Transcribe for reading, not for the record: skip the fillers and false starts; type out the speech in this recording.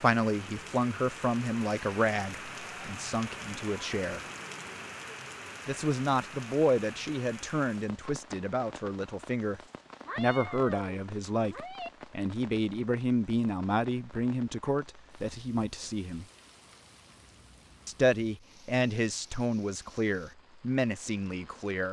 Finally, he flung her from him like a rag and sunk into a chair. This was not the boy that she had turned and twisted about her little finger. Never heard I of his like, and he bade Ibrahim bin al-Mahdi bring him to court, that he might see him. Steady, and his tone was clear, menacingly clear.